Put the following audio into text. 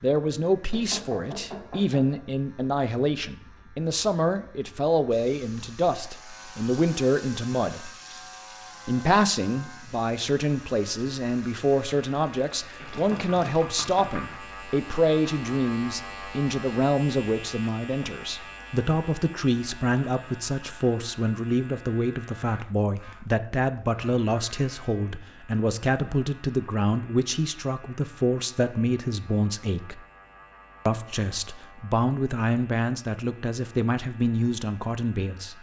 There was no peace for it, even in annihilation. In the summer, it fell away into dust, in the winter into mud. In passing by certain places and before certain objects, one cannot help stopping, a prey to dreams into the realms of which the mind enters. The top of the tree sprang up with such force when relieved of the weight of the fat boy that Tad Butler lost his hold and was catapulted to the ground, which he struck with a force that made his bones ache. Rough chest, bound with iron bands that looked as if they might have been used on cotton bales.